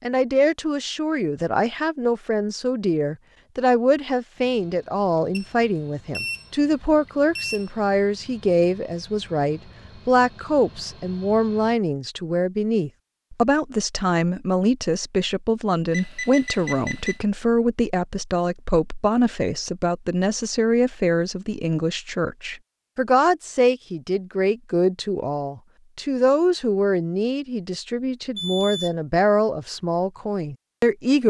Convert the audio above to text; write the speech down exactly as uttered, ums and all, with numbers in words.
and I dare to assure you that I have no friend so dear that I would have feigned at all in fighting with him. To the poor clerks and criers he gave, as was right, black copes and warm linings to wear beneath. About this time Mellitus, Bishop of London, went to Rome to confer with the apostolic Pope Boniface about the necessary affairs of the English Church. For God's sake he did great good to all. To those who were in need he distributed more than a barrel of small coin. Their eager